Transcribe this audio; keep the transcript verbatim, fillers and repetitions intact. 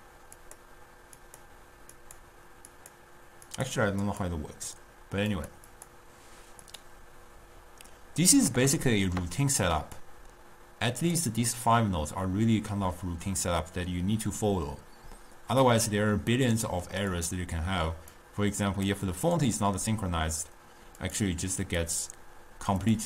Actually, I don't know how it works, but anyway. This is basically a routine setup. At least these five nodes are really kind of routine setup that you need to follow. Otherwise, there are billions of errors that you can have. For example, if the font is not synchronized, actually it just gets complete